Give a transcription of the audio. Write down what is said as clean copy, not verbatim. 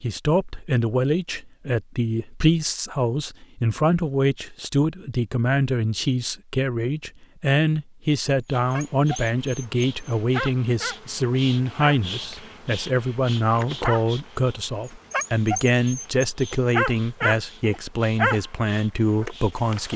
He stopped in the village at the priest's house, in front of which stood the commander-in-chief's carriage, and he sat down on the bench at the gate awaiting His Serene Highness, as everyone now called Kutuzov, and began gesticulating as he explained his plan to Bolkonsky.